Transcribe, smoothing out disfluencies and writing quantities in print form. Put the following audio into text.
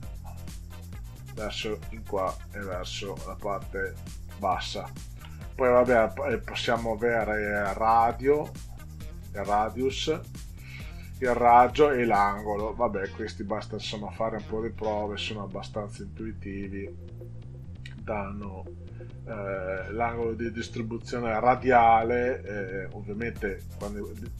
verso in qua e verso la parte bassa. Poi vabbè, possiamo avere radio, il radius, il raggio e l'angolo. Vabbè, questi basta insomma fare un po' di prove, sono abbastanza intuitivi, danno l'angolo di distribuzione radiale. Ovviamente quando